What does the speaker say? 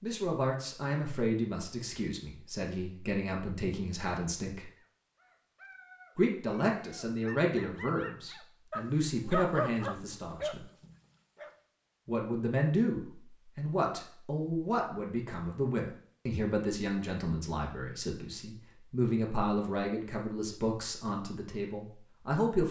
"Miss Robarts, I am afraid you must excuse me," said he, getting up and taking his hat and stick. "Greek Delectus and the irregular verbs!" And Lucy put up her hands with astonishment. What would the men do? And what, oh, what would become of the women? "Nothing here but this young gentleman's library," said Lucy, moving a pile of ragged coverless books on to the table. "I hope he'll